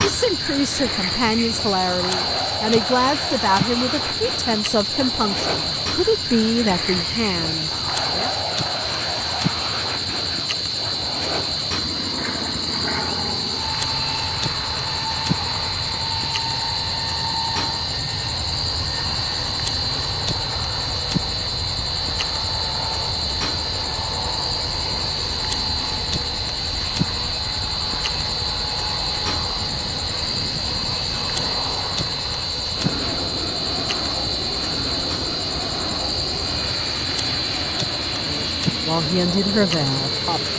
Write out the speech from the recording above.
This increased her companion's hilarity, and he glanced about him with a pretense of compunction. Could it be that the hand... While he undid her veil,